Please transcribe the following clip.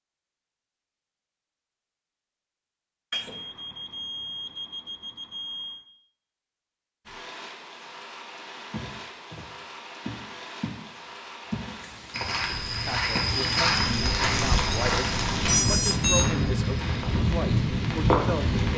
Castle will come to you and sound quiet, but just program this okay for flight will become